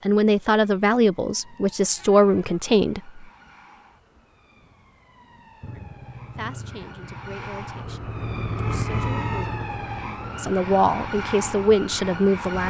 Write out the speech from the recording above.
and when they thought of the valuables which this storeroom contained. Fast changed into great irritation, which was surgically moved on the wall in case the wind should have moved the ladder.